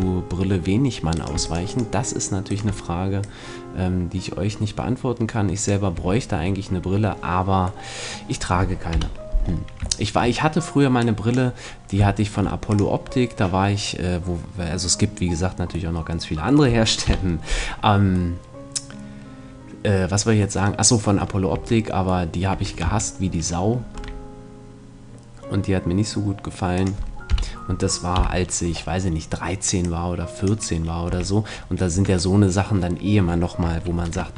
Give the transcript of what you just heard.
Brille wenig Mann ausweichen? Das ist natürlich eine Frage, die ich euch nicht beantworten kann. Ich selber bräuchte eigentlich eine Brille, aber ich trage keine. Ich hatte früher meine Brille, die hatte ich von Apollo Optik, da war ich, also es gibt wie gesagt natürlich auch noch ganz viele andere Hersteller, was will ich jetzt sagen, achso, von Apollo Optik, aber die habe ich gehasst wie die Sau und die hat mir nicht so gut gefallen. Und das war, als ich, weiß ich nicht, 13 war oder 14 war oder so. Und da sind ja so eine Sachen dann immer nochmal, wo man sagt,